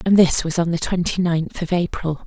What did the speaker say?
and this was on the 29th of April.